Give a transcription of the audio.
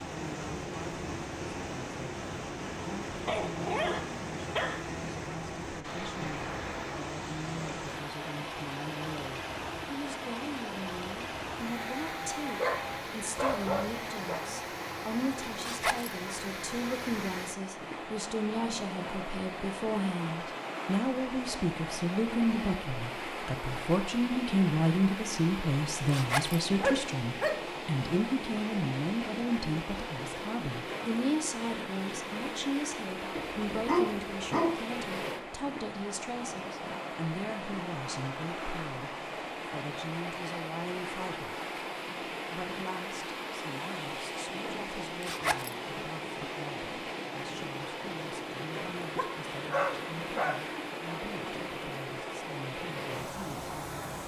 On Natasha's table stood 2 looking glasses, which Dunyasha had prepared beforehand. Now will we speak of Sir Lucan the butler, that unfortunately came riding to the same place then as was Sir Tristram, and in he came in none other intent but to ask harbour. The near side horse, arching his head, and breaking into a short canter, tugged at his traces. And there he was in great peril, for the giant was a wily fighter. But at last, Sir Lawrence smote off his red line and off the ground, as James was and ran as they walked in the river, and beat the fire with slain people and